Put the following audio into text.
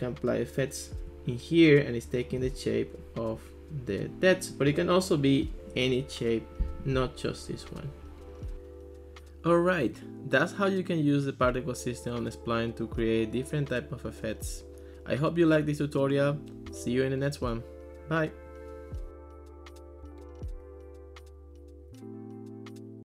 can apply effects in here, and it's taking the shape of the text, but it can also be any shape, not just this one. Alright, that's how you can use the particle system on Spline to create different type of effects. I hope you like this tutorial. See you in the next one. Bye.